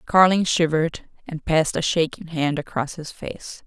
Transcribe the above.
Carling shivered and passed a shaking hand across his face.